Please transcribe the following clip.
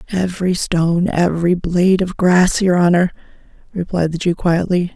"Every stone, every blade of grass, Your Honor," replied the Jew quietly.